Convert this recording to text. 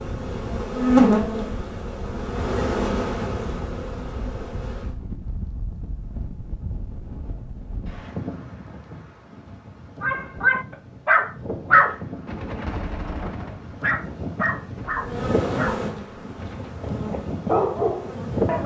(no speech)